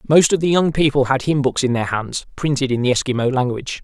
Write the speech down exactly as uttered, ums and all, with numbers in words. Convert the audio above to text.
Most of the young people had hymn books in their hands, printed in the Eskimo language.